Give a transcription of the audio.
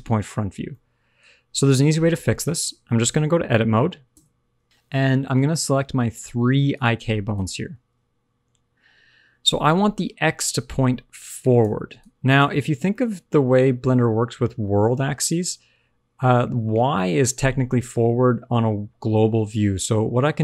point front view. So there's an easy way to fix this. I'm just going to go to edit mode and I'm going to select my 3 IK bones here. So I want the X to point forward. Now, if you think of the way Blender works with world axes, Y is technically forward on a global view. So what I can